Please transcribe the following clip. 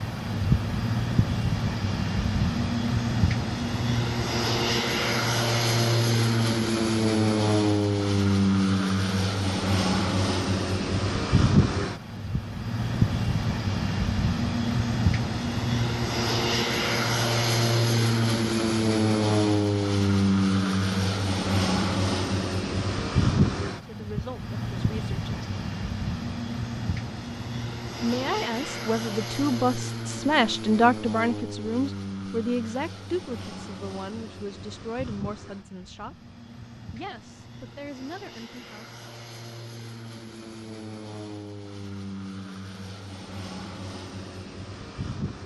May I ask whether the two busts smashed in Dr. Barnicott's rooms were the exact duplicates of the one which was destroyed in Morse Hudson's shop? Yes, but there is another empty house.